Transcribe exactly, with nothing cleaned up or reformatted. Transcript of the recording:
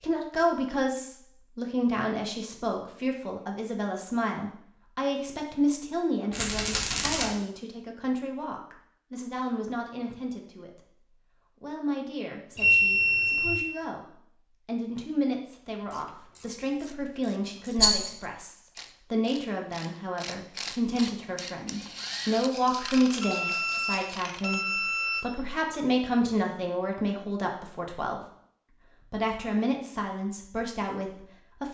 cannot go because," looking down as she spoke, fearful of Isabella's smile, "I expect Miss Tilney and her brothers to call on me to take a country walk." Mrs. Allan was not inattentive to it. "Well, my dear," said she, "suppose you go." And in two minutes they were off. The strength of her feelings she could not express. The nature of them, however, contented her friend. "No walk for me to day," sighed Catherine; "but perhaps it may come to nothing, or it may hold up before twelve." But after a minute's silence, burst out with, "A few